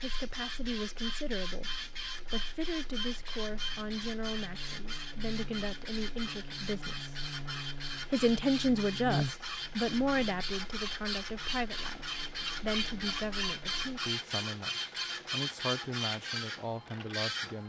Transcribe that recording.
his capacity was considerable, but fitter to discourse on general maxims than to conduct any intricate business. His intentions were just, but more adapted to the conduct of private life than to the government of kings. Summer night, and it's hard to imagine that all can be lost to the